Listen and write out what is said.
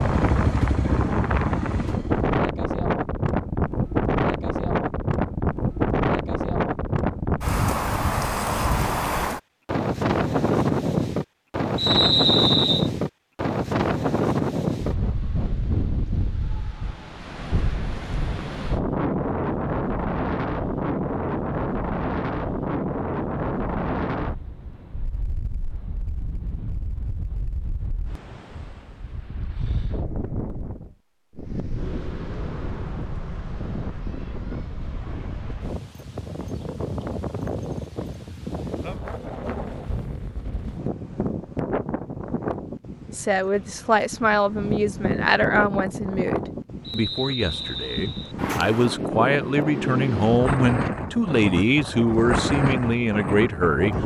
Said with a slight smile of amusement at her unwonted mood. Before yesterday, I was quietly returning home when two ladies who were seemingly in a great hurry